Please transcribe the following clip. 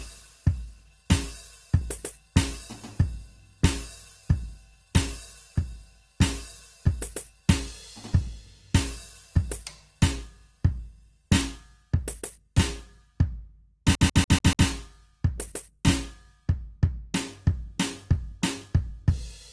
(no speech)